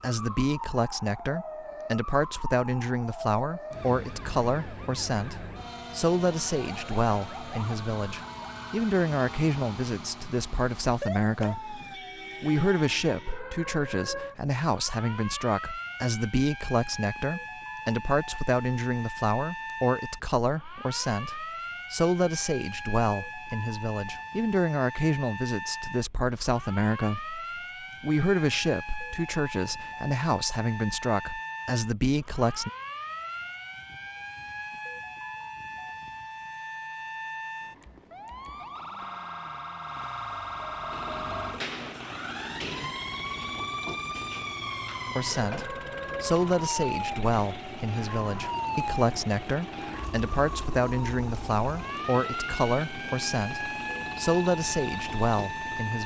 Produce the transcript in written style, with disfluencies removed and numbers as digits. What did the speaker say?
As the bee collects nectar and departs without injuring the flower, or its color or scent, so let a sage dwell in his village. Even during our occasional visits to this part of South America, we heard of a ship, 2 churches, and a house having been struck. As the bee collects nectar and departs without injuring the flower, or its color or scent, so let a sage dwell in his village. Even during our occasional visits to this part of South America, we heard of a ship, 2 churches, and a house having been struck. As the bee collects or scent, so let a sage dwell in his village. He collects nectar and departs without injuring the flower, or its color or scent, so let a sage dwell in his